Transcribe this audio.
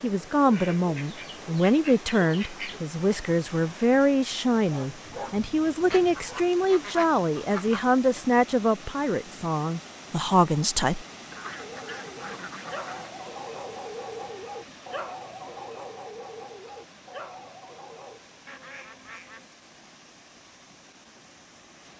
He was gone but a moment, and when he returned his whiskers were very shiny, and he was looking extremely jolly as he hummed a snatch of a pirate song, the Hoggins type.